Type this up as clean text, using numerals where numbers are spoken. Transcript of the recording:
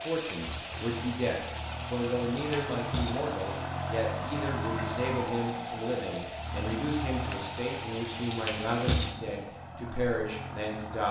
fortune would be dead. For though neither might be mortal, yet either would disable him from living, and reduce him to a state in which he might rather be said to perish than to die.